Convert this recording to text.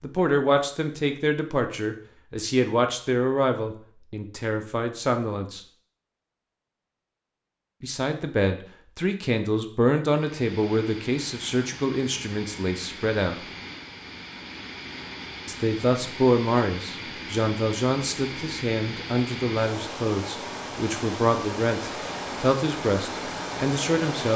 The porter watched them take their departure, as he had watched their arrival, in terrified somnolence. Beside the bed, 3 candles burned on a table where the case of surgical instruments lay spread out. As they thus bore Marius, Jean Valjean slipped his hand under the latter's clothes, which were broadly rent, felt his breast, and assured himself